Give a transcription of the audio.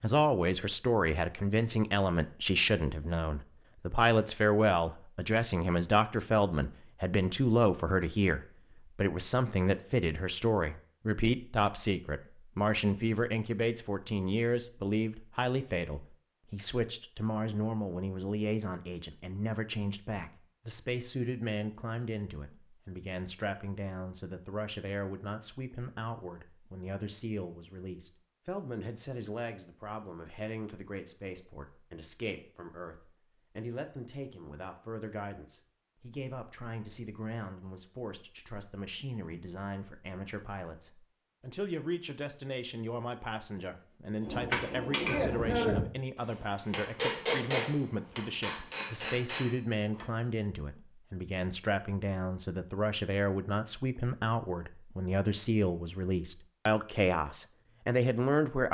As always, her story had a convincing element she shouldn't have known. The pilot's farewell, addressing him as Dr. Feldman, had been too low for her to hear, but it was something that fitted her story. Repeat, top secret. Martian fever incubates 14 years, believed highly fatal. He switched to Mars Normal when he was a liaison agent and never changed back. The space-suited man climbed into it and began strapping down so that the rush of air would not sweep him outward when the other seal was released. Feldman had set his legs the problem of heading to the great spaceport and escape from Earth, and he let them take him without further guidance. He gave up trying to see the ground and was forced to trust the machinery designed for amateur pilots. Until you reach your destination, you are my passenger, and entitled to every consideration of any other passenger except freedom of movement through the ship. The space-suited man climbed into it and began strapping down so that the rush of air would not sweep him outward when the other seal was released. Wild chaos, and they had learned where